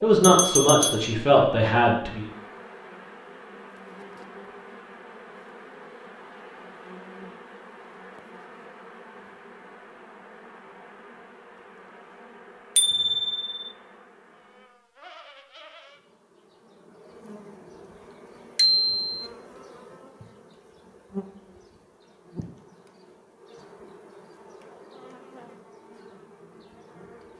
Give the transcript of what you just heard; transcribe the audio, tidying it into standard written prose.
It was not so much that she felt they had to be.